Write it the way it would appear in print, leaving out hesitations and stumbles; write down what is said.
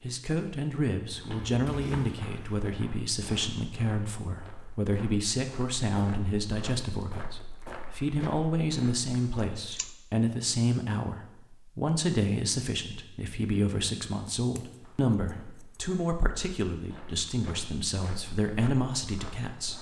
His coat and ribs will generally indicate whether he be sufficiently cared for, whether he be sick or sound in his digestive organs. Feed him always in the same place, and at the same hour. Once a day is sufficient, if he be over 6 months old. Number 2 more particularly distinguish themselves for their animosity to cats.